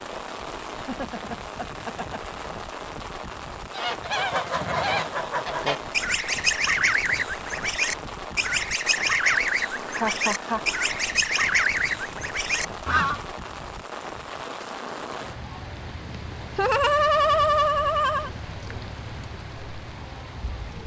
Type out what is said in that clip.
Ha ha ha.